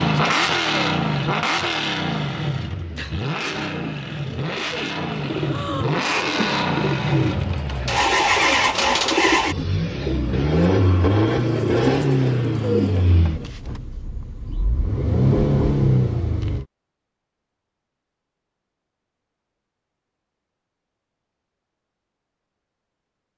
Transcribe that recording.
(no speech)